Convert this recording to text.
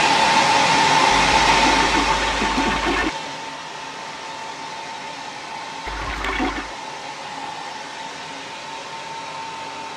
(no speech)